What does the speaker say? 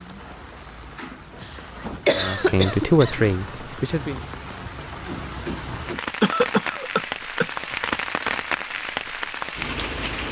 Came to 2 or 3. We should be.